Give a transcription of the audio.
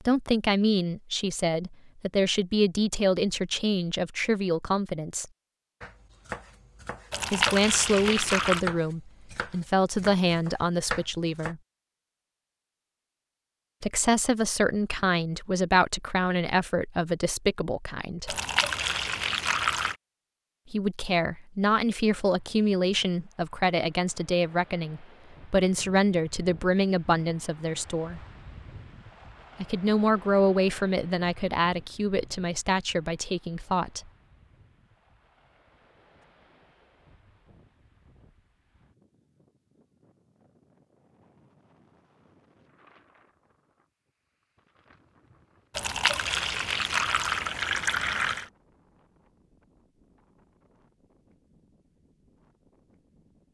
Don't think I mean, she said, that there should be a detailed interchange of trivial confidence. His glance slowly circled the room and fell to the hand on the switch lever. Success of a certain kind was about to crown an effort of a despicable kind. He would care, not in fearful accumulation of credit against a day of reckoning, but in surrender to the brimming abundance of their store. I could no more grow away from it than I could add a cubit to my stature by taking thought.